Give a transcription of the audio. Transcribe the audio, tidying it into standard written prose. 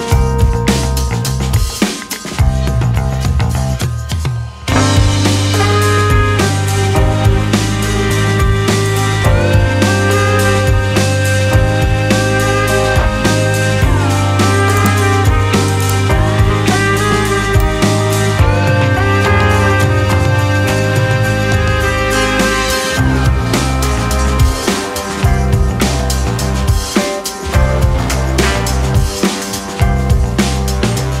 (no speech)